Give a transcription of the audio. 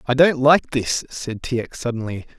"I don't like this," said T. X. suddenly.